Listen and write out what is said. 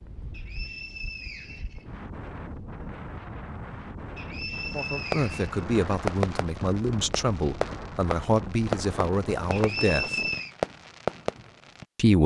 What on earth there could be about the room to make my limbs tremble and my heart beat as if I were at the hour of death? She